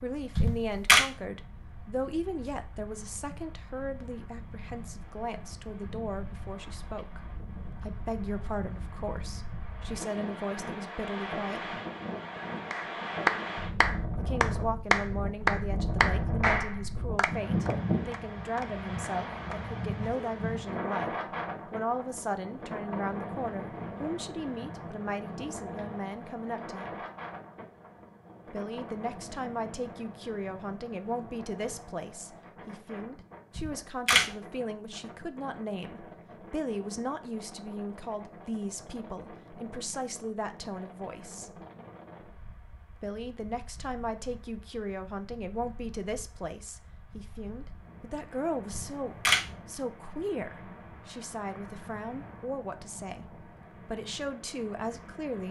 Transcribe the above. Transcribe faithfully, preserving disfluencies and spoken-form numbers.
Relief in the end conquered, though even yet there was a second hurriedly apprehensive glance toward the door before she spoke. "I beg your pardon, of course," she said in a voice that was bitterly quiet. The king was walking one morning by the edge of the lake, lamenting his cruel fate, and thinking of drowning himself, but could get no diversion in life, when all of a sudden, turning round the corner, whom should he meet but a mighty decent young man coming up to him. "Billy, the next time I take you curio hunting, it won't be to this place," he fumed. She was conscious of a feeling which she could not name. Billy was not used to being called "these people" in precisely that tone of voice. "Billy, the next time I take you curio hunting, it won't be to this place," he fumed. "But that girl was so, so queer," she sighed with a frown, or what to say. But it showed, too, as clearly